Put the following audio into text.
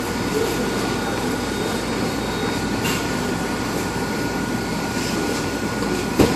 (no speech)